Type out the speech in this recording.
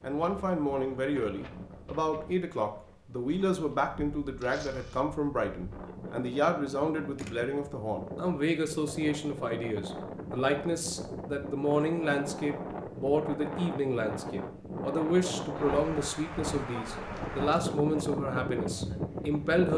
And one fine morning, very early, about 8 o'clock, the wheelers were backed into the drag that had come from Brighton, and the yard resounded with the blaring of the horn. A vague association of ideas, the likeness that the morning landscape bore to the evening landscape, or the wish to prolong the sweetness of these, the last moments of her happiness, impelled her